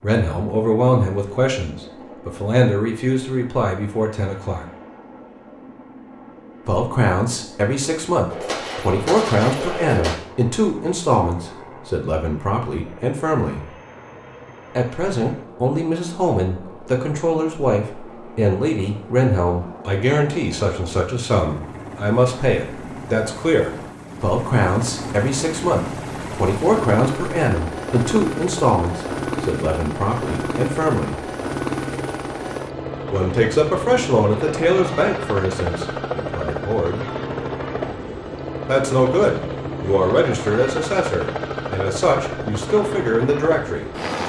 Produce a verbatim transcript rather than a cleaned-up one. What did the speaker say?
Rehnhelm overwhelmed him with questions, but Philander refused to reply before ten o'clock. Twelve crowns every six months, twenty-four crowns per annum, in two installments, said Levin promptly and firmly. At present, only Missus Holman, the controller's wife, and Lady Rehnhelm. I guarantee such and such a sum. I must pay it. That's clear. Twelve crowns every six months, twenty-four crowns per annum, in two installments, said Levin promptly and firmly. One takes up a fresh loan at the Taylor's Bank, for instance, replied Ord. That's no good. You are registered as assessor, and as such, you still figure in the directory.